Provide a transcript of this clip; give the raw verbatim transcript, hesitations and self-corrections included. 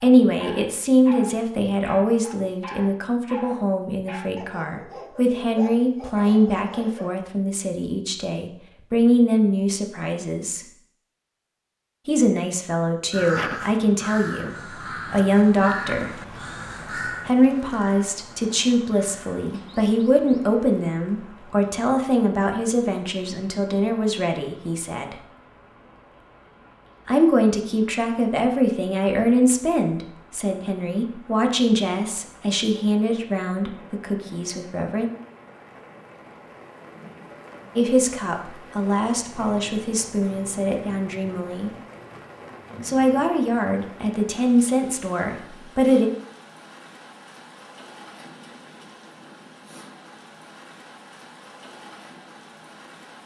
Anyway, it seemed as if they had always lived in the comfortable home in the freight car, with Henry plying back and forth from the city each day, bringing them new surprises. He's a nice fellow, too, I can tell you. A young doctor. Henry paused to chew blissfully, but he wouldn't open them or tell a thing about his adventures until dinner was ready, he said. I'm going to keep track of everything I earn and spend, said Henry, watching Jess as she handed round the cookies with reverence. Gave his cup a last polish with his spoon and set it down dreamily. So I got a yard at the ten-cent store, but it...